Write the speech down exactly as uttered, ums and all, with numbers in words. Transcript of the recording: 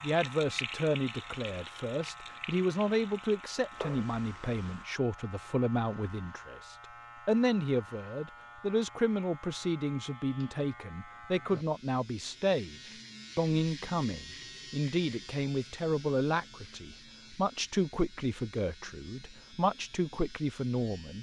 The adverse attorney declared first that he was not able to accept any money payment short of the full amount with interest, and then he averred that as criminal proceedings had been taken, they could not now be stayed. Long in coming. Indeed, it came with terrible alacrity, much too quickly for Gertrude, much too quickly for Norman,